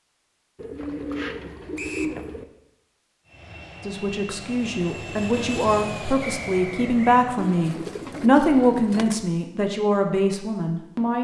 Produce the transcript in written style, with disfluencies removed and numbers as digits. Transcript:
Which excuse you, and which you are purposefully keeping back from me. Nothing will convince me that you are a base woman.